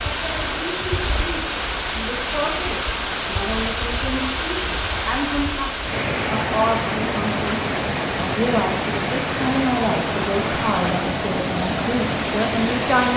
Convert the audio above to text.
realize that this time in my life, the great power that was given to my students, and you've done